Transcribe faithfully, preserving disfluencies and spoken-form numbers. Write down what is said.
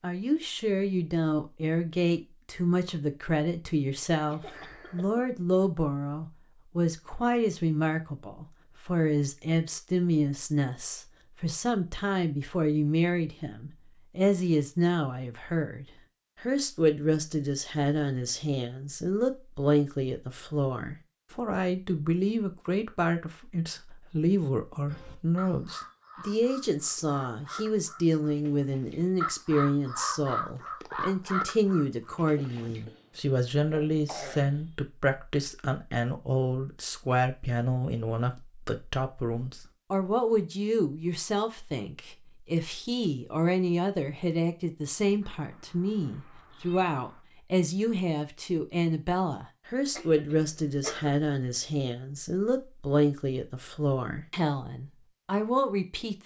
Are you sure you don't arrogate too much of the credit to yourself? Lord Loughborough was quite as remarkable for his abstemiousness for some time before you married him, as he is now, I have heard." Hurstwood rested his head on his hands, and looked blankly at the floor. "For I do believe a great part of it's liver or nerves." The agent saw he was dealing with an inexperienced soul, and continued accordingly. "She was generally sent to practise on an old square piano in one of the top rooms." "Or what would you yourself think if he or any other had acted the same part to me throughout as you have to Annabella?" Hurstwood rested his head on his hands, and looked blankly at the floor. "Helen, I won't repeat